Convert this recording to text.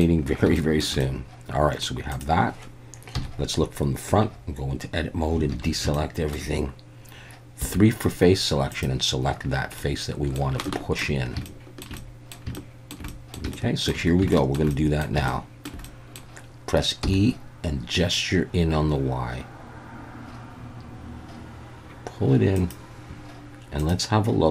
meeting very, very soon. All right, so we have that. Let's look from the front and go into edit mode and deselect everything. 3 for face selection and select that face that we want to push in. Okay, so here we go. We're going to do that now. Press E and gesture in on the Y. Pull it in and let's have a look.